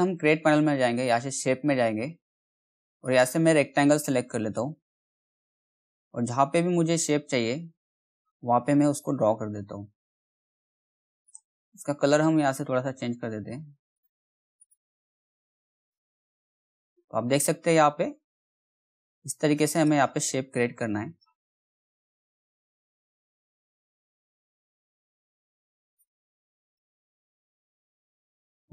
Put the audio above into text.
हम create panel में जाएंगे, यहाँ से शेप में जाएंगे और यहाँ से मैं रेक्टेंगल सेलेक्ट कर लेता हूँ और जहाँ पे भी मुझे शेप चाहिए वहाँ पे मैं उसको ड्रॉ कर देता हूँ। इसका कलर हम यहाँ से थोड़ा सा चेंज कर देते हैं। तो आप देख सकते हैं यहाँ पे इस तरीके से हमें यहाँ पे शेप क्रिएट करना है।